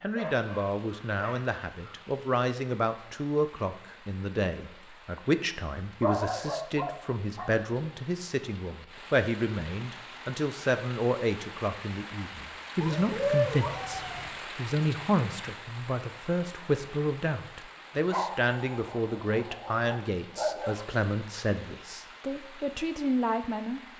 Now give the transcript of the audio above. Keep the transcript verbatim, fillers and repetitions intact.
Henry Dunbar was now in the habit of rising about two o'clock in the day, at which time he was assisted from his bedroom to his sitting-room, where he remained until seven or eight o'clock in the evening. He was not convinced. He was only horror-stricken by the first whisper of doubt. They were standing before the great iron gates as Clement said this. They were treated in like manner.